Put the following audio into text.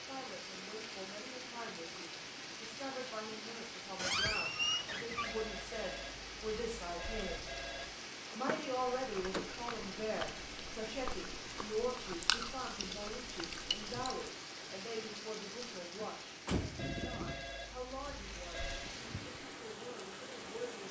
Private and wasteful many a time was he, discovered by his nurse upon the ground, as if he would have said, "For this I came." Mighty already was the column there, Sacchetti, Giorgi, Buffon, Marucci, and Galli, and they before the different watch. John, how large it was! The people were little worthy